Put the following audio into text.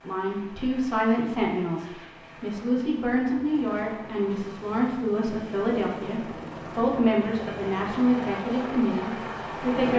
Line 2 Silent Sentinels. Miss Lucy Burns of New York and Mrs. Lawrence Lewis of Philadelphia, both members of the National Executive Committee, with their